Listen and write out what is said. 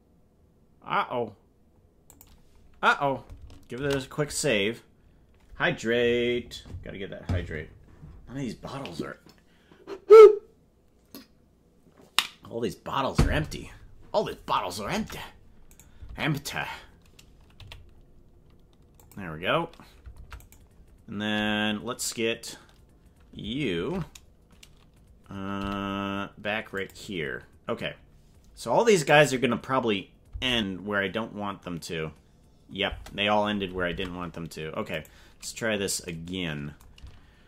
Uh-oh. Uh-oh. Give it a quick save. Hydrate. Gotta get that hydrate. None of these bottles are... All these bottles are empty. All these bottles are empty. Empty. There we go. And then let's get you back right here. Okay. So all these guys are going to probably end where I don't want them to. Yep, they all ended where I didn't want them to. Okay, let's try this again.